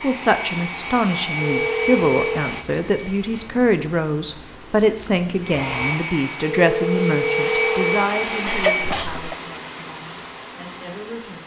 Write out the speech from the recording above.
was such an astonishingly civil answer that Beauty's courage rose, but it sank again when the Beast, addressing the merchant, desired him to leave the palace next morning and never return.